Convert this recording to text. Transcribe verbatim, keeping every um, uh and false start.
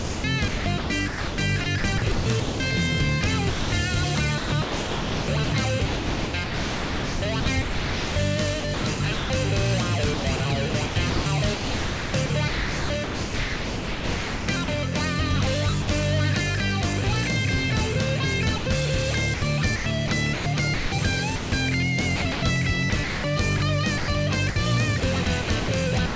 (no speech)